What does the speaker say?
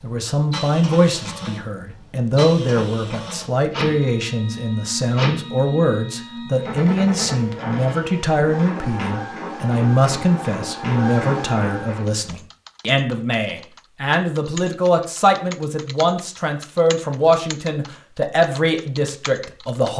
There were some fine voices to be heard, and though there were but slight variations in the sounds or words, the Indians seemed never to tire in repeating, and I must confess we never tired of listening. The end of May, and the political excitement was at once transferred from Washington to every district of the whole